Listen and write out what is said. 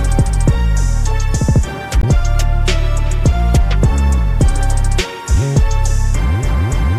(no speech)